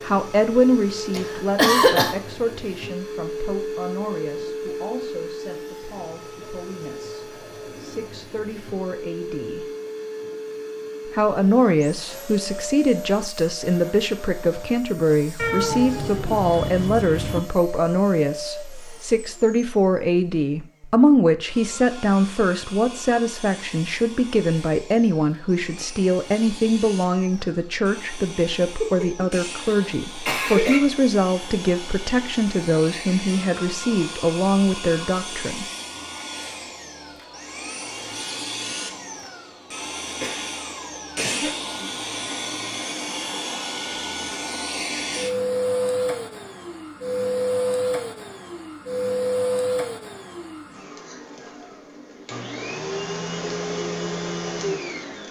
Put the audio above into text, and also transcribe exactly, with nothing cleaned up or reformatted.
How Edwin received letters of exhortation from Pope Honorius, who also sent the Paul to Paulinus, six thirty-four A D. How Honorius, who succeeded Justus in the bishopric of Canterbury, received the Paul and letters from Pope Honorius, six thirty-four A D, among which he set down first what satisfaction should be given by anyone who should steal anything belonging to the church, the bishop, or the other clergy, for he was resolved to give protection to those whom he had received along with their doctrine.